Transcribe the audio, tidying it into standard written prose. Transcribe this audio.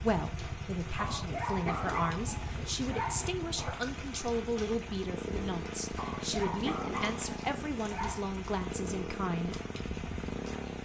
Well, in a passionate fling of her arms, she would extinguish her uncontrollable little beater for the nonce. She would meet and answer every one of his long glances in kind.